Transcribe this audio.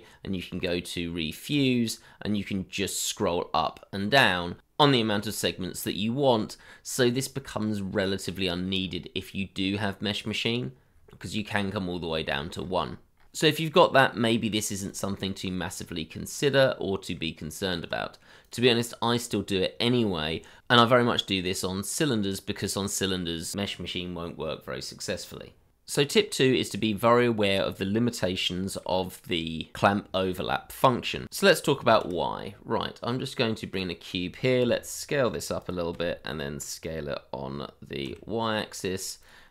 and you can go to refuse, and you can just scroll up and down on the amount of segments that you want. So this becomes relatively unneeded if you do have Mesh Machine, because you can come all the way down to 1. So if you've got that, maybe this isn't something to massively consider or to be concerned about. To be honest, I still do it anyway, and I very much do this on cylinders, because on cylinders, Mesh Machine won't work very successfully. So tip 2 is to be very aware of the limitations of the clamp overlap function. So let's talk about why. Right, I'm just going to bring in a cube here. Let's scale this up a little bit and then scale it on the y-axis.